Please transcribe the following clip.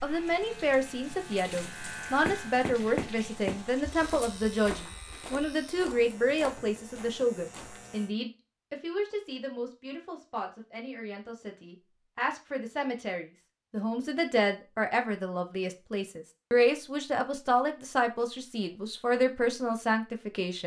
Of the many fair scenes of Yedo, none is better worth visiting than the Temple of Dojoji, one of the two great burial places of the shogun. Indeed, if you wish to see the most beautiful spots of any oriental city, ask for the cemeteries. The homes of the dead are ever the loveliest places. The grace which the apostolic disciples received was for their personal sanctification.